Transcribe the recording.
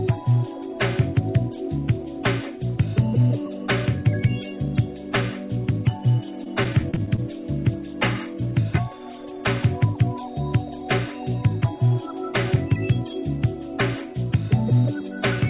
(no speech)